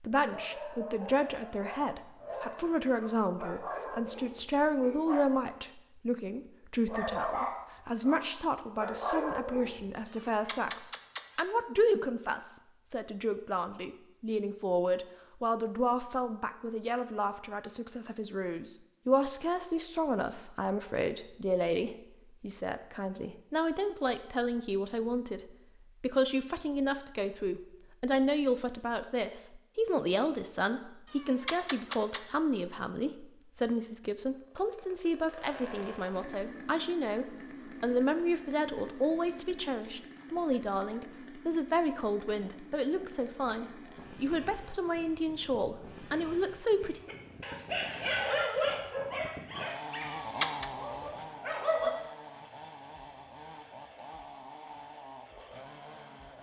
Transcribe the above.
The bench, with the judge at their head, had followed her example, and stood staring with all their might, looking, truth to tell, as much startled by the sudden apparition as the fair sex. "And what do you confess?" said the Duke blandly, leaning forward, while the dwarf fell back with a yell of laughter at the success of his ruse. "You are scarcely strong enough, I am afraid, dear lady," he said kindly. "Now I don't like telling you what I wanted, because you've fretting enough to go through, and I know you'll fret about this. He's not the eldest son. He can scarcely be called Hamley of Hamley," said Mrs. Gibson. "Constancy above everything is my motto, as you know, and the memory of the dead ought always to be cherished. Molly, darling, there's a very cold wind, though it looks so fine. You had better put on my Indian shawl, and it would look so pretty."